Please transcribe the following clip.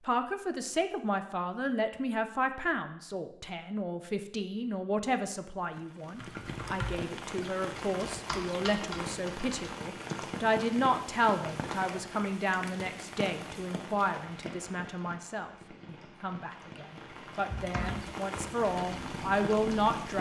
Parker, for the sake of my father, let me have £5, or 10, or 15, or whatever supply you want. I gave it to her, of course, for your letter was so pitiful, but I did not tell her that I was coming down the next day to inquire into this matter myself. Come back again. But there, once for all, I will not